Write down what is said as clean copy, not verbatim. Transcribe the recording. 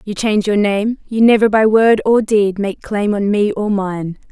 You change your name, you never by word or deed make claim on me or mine.